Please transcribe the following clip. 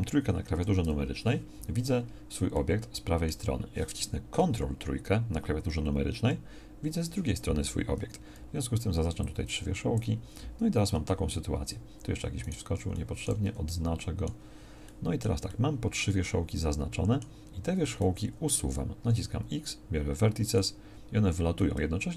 trójkę na klawiaturze numerycznej, widzę swój obiekt z prawej strony. Jak wcisnę Ctrl trójkę na klawiaturze numerycznej, widzę z drugiej strony swój obiekt. W związku z tym zaznaczam tutaj 3 wierzchołki. No i teraz mam taką sytuację. Tu jeszcze jakiś mi wskoczył niepotrzebnie, odznaczę go. No i teraz tak, mam po 3 wierzchołki zaznaczone i te wierzchołki usuwam. Naciskam X, biorę Vertices i one wylatują jednocześnie.